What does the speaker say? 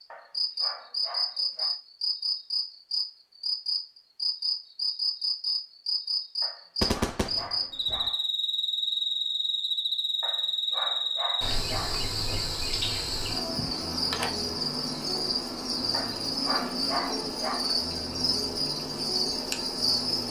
(no speech)